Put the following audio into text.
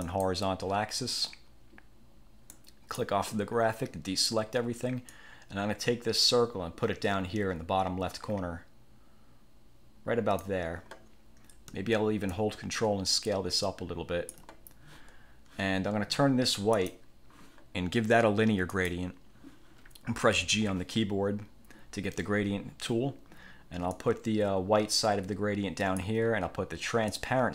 and horizontal axis. Click off of the graphic to deselect everything, and I'm going to take this circle and put it down here in the bottom left corner, right about there. Maybe I'll even hold Control and scale this up a little bit. And I'm going to turn this white and give that a linear gradient, and press G on the keyboard to get the gradient tool. And I'll put the white side of the gradient down here, and I'll put the transparent